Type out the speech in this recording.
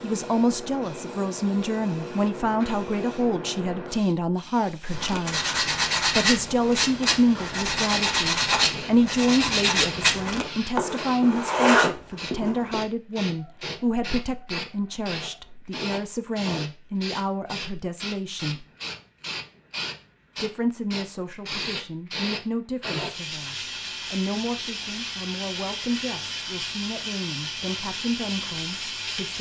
He was almost jealous of Rosamond Jeremy when he found how great a hold she had obtained on the heart of her child. But his jealousy was mingled with gratitude, and he joined Lady Obisley in testifying his friendship for the tender-hearted woman who had protected and cherished the heiress of Raynham in the hour of her desolation. Difference in their social position made no difference to her, and no more frequent or more welcome guests were seen at Raynham than Captain Buncombe, his